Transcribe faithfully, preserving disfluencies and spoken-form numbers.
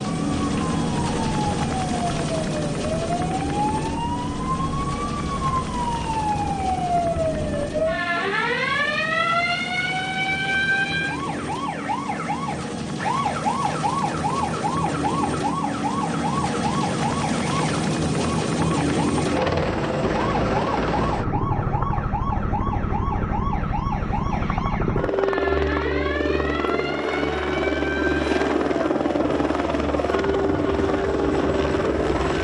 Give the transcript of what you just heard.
(no speech)